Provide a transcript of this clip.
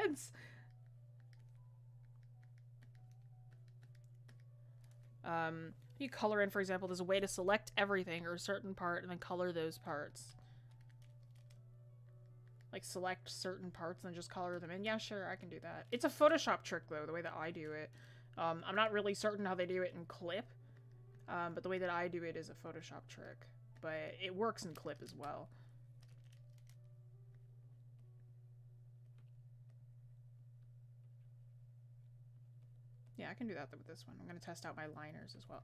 sense. You color in, for example, there's a way to select everything or a certain part and then color those parts. Like, select certain parts and just color them in. Yeah, sure, I can do that. It's a Photoshop trick, though, the way that I do it. I'm not really certain how they do it in Clip. But the way that I do it is a Photoshop trick. But it works in Clip as well. Yeah, I can do that with this one. I'm going to test out my liners as well.